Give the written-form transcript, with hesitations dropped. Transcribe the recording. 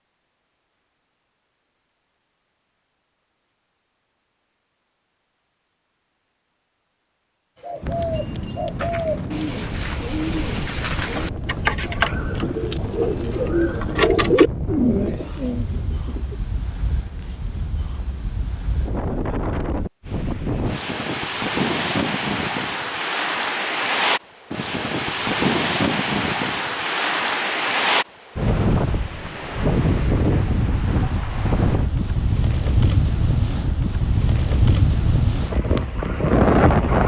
(no speech)